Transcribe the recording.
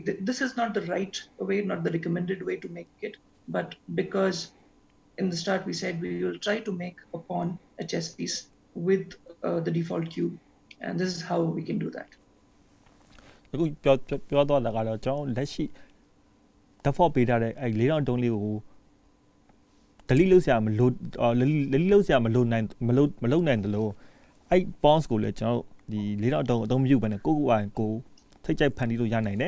This is not the right way, not the recommended way to make it, but because in the start we said we will try to make a pawn a chess piece with the default cube, and this is how we can do that. ပြောတော့လည်းကတော့ကျွန်တော်လက်ရှိ default ပေးထားတဲ့အဲ့၄တောင်တုံးလေးကို delete လုပ်စရာမလိုနိုင်တယ်လို့အဲ့ bonds ကိုလည်းကျွန်တော်ဒီ၄တောင်တုံးအသုံးပြုပဲနဲ့ကိုယ့်ကိုယ်ကိုစိတ်ကြိုက်ဖန်တီးလို့ရနိုင်တယ်